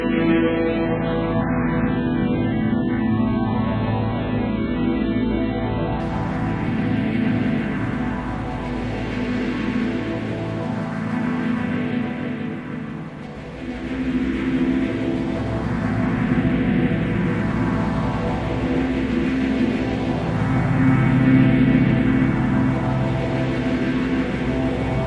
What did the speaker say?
(no speech)